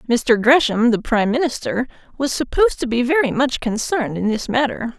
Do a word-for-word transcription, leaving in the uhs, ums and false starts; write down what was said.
Mister Gresham, the Prime Minister, was supposed to be very much concerned in this matter.